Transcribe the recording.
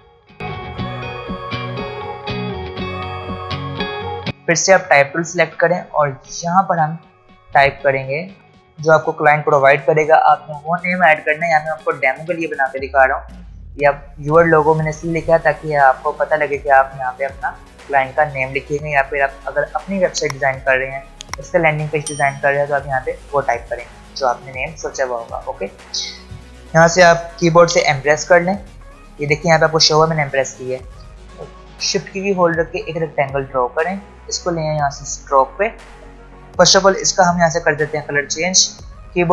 फिर से आप टाइप टूल सिलेक्ट करें और यहाँ पर हम टाइप करेंगे जो आपको क्लाइंट प्रोवाइड करेगा। आपने वो नेम ऐड करना है। यहाँ मैं आपको डेमो के लिए बना के दिखा रहा हूँ। या यूर लोगो मैंने इसलिए लिखा है ताकि आपको पता लगे कि आप यहाँ पे अपना क्लाइंट का नेम लिखेंगे, या फिर आप अगर अपनी वेबसाइट डिज़ाइन कर रहे हैं, उसका लैंडिंग पेज डिज़ाइन कर रहे हैं, तो आप यहाँ पे वो टाइप करेंगे जो आपने नेम सोचा हुआ होगा। ओके, यहाँ से आप कीबोर्ड से इम्प्रेस कर लें। ये देखिए यहाँ पे आपको शो हुआ, मैंने इम्प्रेस की है। शिफ्ट की होल्ड रख के एक रेक्टेंगल ड्रॉ करें। इसको ले यहाँ से स्ट्रोक पे। फर्स्ट ऑफ ऑल इसका हम यहाँ से कर देते हैं कलर चेंज।